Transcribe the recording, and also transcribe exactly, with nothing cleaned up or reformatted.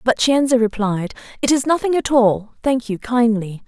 But Qianzi replied, "It is nothing at all, thank you kindly."